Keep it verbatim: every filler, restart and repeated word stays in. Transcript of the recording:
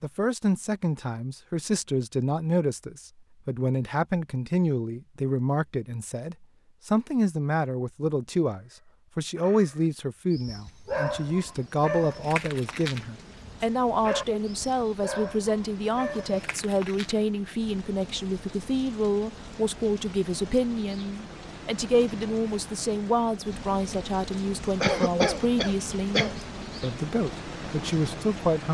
The first and second times, her sisters did not notice this, but when it happened continually, they remarked it and said, "Something is the matter with little Two Eyes, for she always leaves her food now, and she used to gobble up all that was given her." And now Archdale himself, as representing the architects who held a retaining fee in connection with the cathedral, was called to give his opinion. And he gave it in almost the same words which Bryce had heard him use twenty-four hours previously. But the goat, but she was still quite hungry.